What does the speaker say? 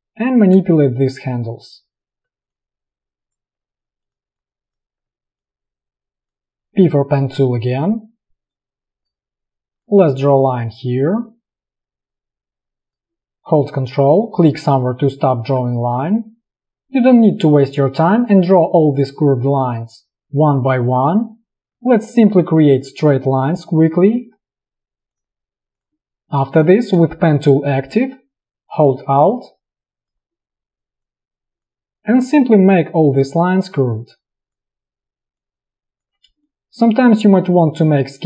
and manipulate these handles. P for pen tool again. Let's draw a line here. Hold Ctrl, click somewhere to stop drawing line. You don't need to waste your time and draw all these curved lines one by one. Let's simply create straight lines quickly. After this, with pen tool active, hold Alt and simply make all these lines curved. Sometimes you might want to make